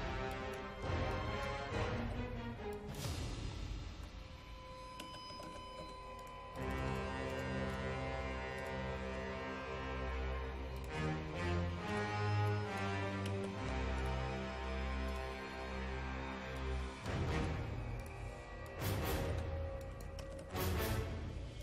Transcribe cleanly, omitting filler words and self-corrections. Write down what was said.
(no speech)